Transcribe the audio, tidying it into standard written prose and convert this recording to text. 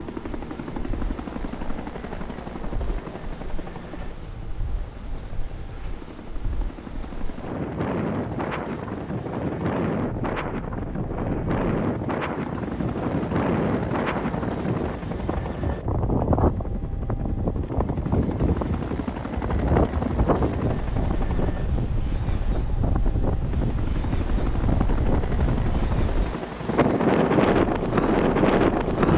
(no speech)